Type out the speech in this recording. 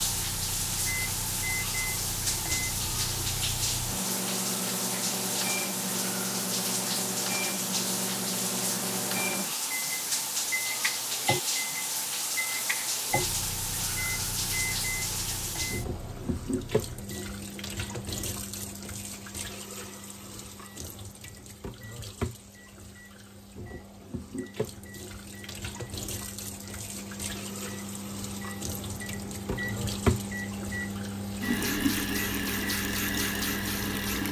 (no speech)